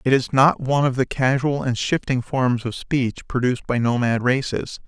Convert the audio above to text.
It is not one of the casual and shifting forms of speech produced by nomad races.